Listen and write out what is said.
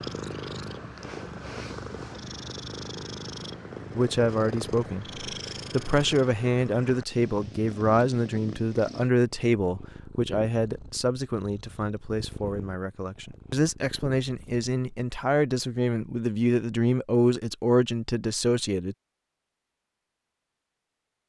which I have already spoken. The pressure of a hand under the table gave rise in the dream to the under the table, which I had subsequently to find a place for in my recollection. This explanation is in entire disagreement with the view that the dream owes its origin to dissociated